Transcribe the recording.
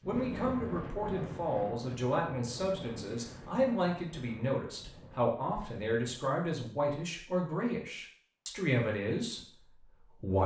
When we come to reported falls of gelatinous substances, I like it to be noticed how often they are described as whitish or grayish. The history of it is